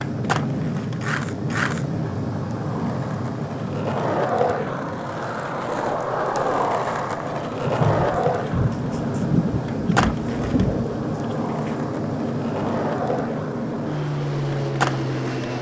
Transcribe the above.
(no speech)